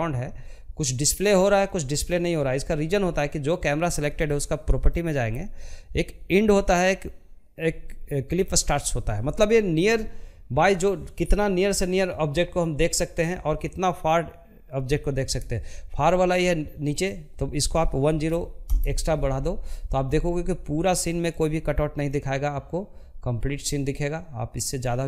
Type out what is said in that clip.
है, कुछ डिस्प्ले हो रहा है, कुछ डिस्प्ले नहीं हो रहा है। इसका रीज़न होता है कि जो कैमरा सिलेक्टेड है उसका प्रॉपर्टी में जाएंगे, एक इंड होता है, एक क्लिप स्टार्ट्स होता है, मतलब ये नियर बाय जो कितना नियर से नियर ऑब्जेक्ट को हम देख सकते हैं और कितना फार ऑब्जेक्ट को देख सकते हैं। फार वाला ये नीचे, तो इसको आप 10 एक्स्ट्रा बढ़ा दो तो आप देखोगे कि पूरा सीन में कोई भी कटआउट नहीं दिखाएगा, आपको कंप्लीट सीन दिखेगा। आप इससे ज़्यादा